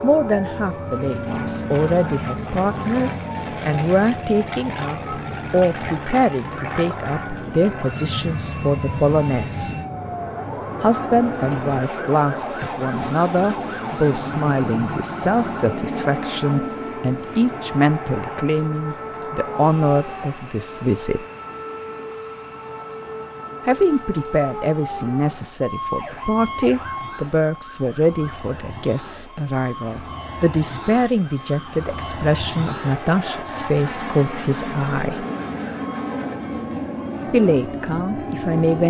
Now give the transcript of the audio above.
More than half the ladies already had partners and were taking up or preparing to take up their positions for the polonaise. Husband and wife glanced at one another, both smiling with self-satisfaction and each mentally claiming the honor of this visit. Having prepared everything necessary for the party, the Burkes were ready for their guests' arrival. The despairing, dejected expression of Natasha's face caught his eye. "Be late, Count, if I may venture